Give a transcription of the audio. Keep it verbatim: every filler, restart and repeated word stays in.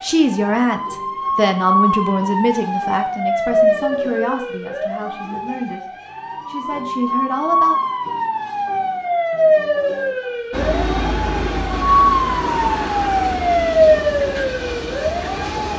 She's your aunt. Then, on Winterbourne's admitting the fact and expressing some curiosity as to how she had learned it, she said she had heard all about...